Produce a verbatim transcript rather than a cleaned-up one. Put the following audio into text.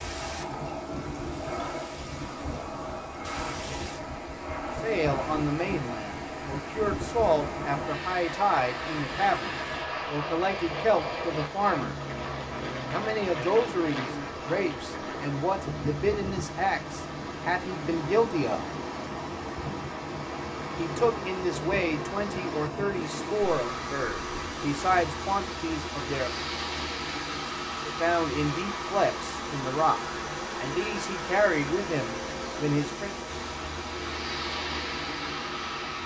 Sail on the mainland, or cured salt after high tide in the cavern, or collected kelp for the farmer. How many adulteries, rapes, and what libidinous acts hath he been guilty of? He took in this way twenty or thirty score of birds, besides quantities of their found in deep clefts in the rock, and these he carried with him when his prince